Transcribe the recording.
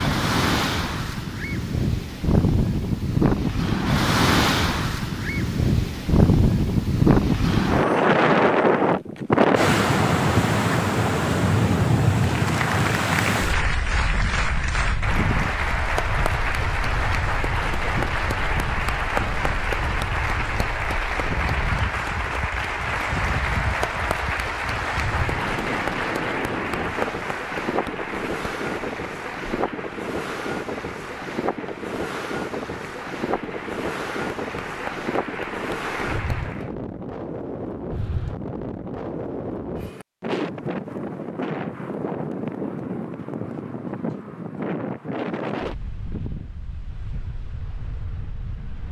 (no speech)